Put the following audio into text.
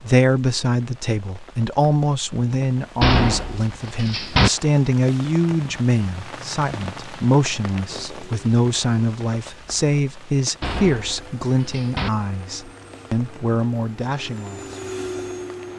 There beside the table, and almost within arm's length of him, was standing a huge man, silent, motionless, with no sign of life, save his fierce, glinting eyes, and where a more dashing one.